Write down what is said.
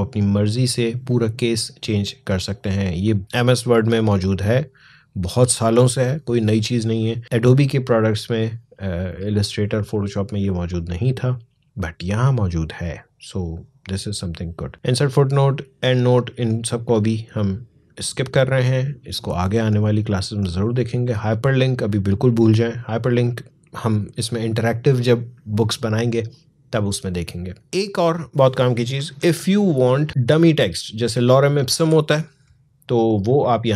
अपनी मर्जी से पूरा केस चेंज कर सकते हैं। ये MS वर्ड में मौजूद है, बहुत सालों से है, कोई नई चीज़ नहीं है। एडोबी के प्रोडक्ट्स में इलस्ट्रेटर, फोटोशॉप में ये मौजूद नहीं था, बट यहाँ मौजूद है। So this is something good. Insert footnote, and note, इन सबको भी हम स्किप कर रहे हैं, इसको आगे आने वाली क्लासेस में ज़रूर देखेंगे। हाइपरलिंक अभी बिल्कुल भूल जाएं, हाइपरलिंक हम इसमें इंटरैक्टिव जब बुक्स बनाएंगे तब उसमें देखेंगे। एक और बहुत काम की चीज़, if you want dummy text, जैसे लॉरेम इप्सम होता है, तो वो आप